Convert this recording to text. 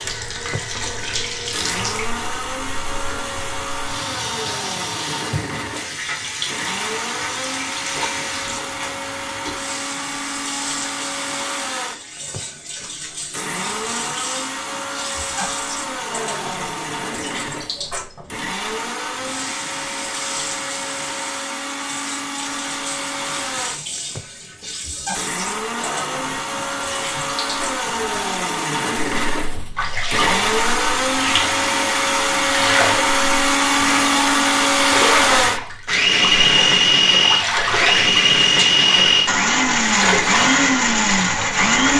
(no speech)